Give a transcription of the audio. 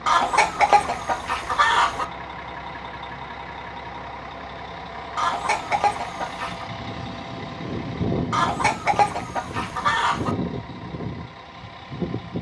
(no speech)